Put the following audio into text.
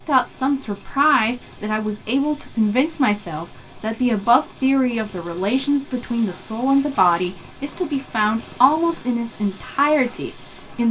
without some surprise that I was able to convince myself that the above theory of the relations between the soul and the body is to be found almost in its entirety